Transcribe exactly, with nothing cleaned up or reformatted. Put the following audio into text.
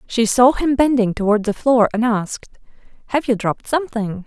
She saw him bending toward the floor and asked, "Have you dropped something?"